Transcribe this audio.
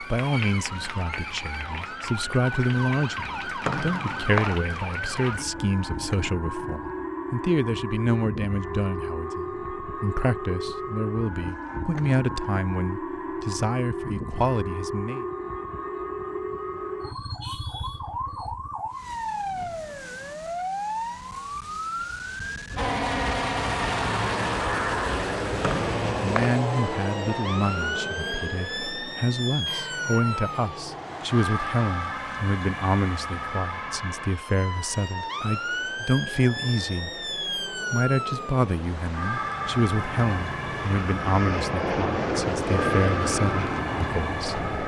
By all means, subscribe to charity. Subscribe to the Mirage. Don't get carried away by absurd schemes of social reform. In theory, there should be no more damage done in Howardton. In practice, there will be. Point me out a time when desire for equality has made. A man who had little money, she repeated, has less, owing to us. She was with Helen, who had been ominously quiet since the affair was settled. I don't feel easy. Might I just bother you, Henry? She was with Helen, who had been ominously quiet since the affair was settled. Of course.